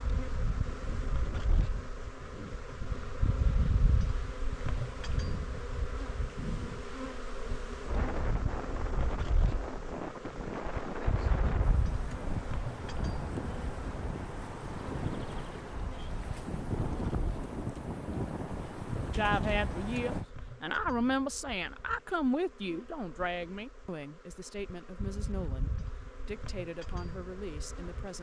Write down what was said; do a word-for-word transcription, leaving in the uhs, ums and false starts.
I've had for years, and I remember saying, I come with you, don't drag me. Is the statement of Missus Nolan, dictated upon her release in the present